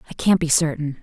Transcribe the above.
I can't be certain.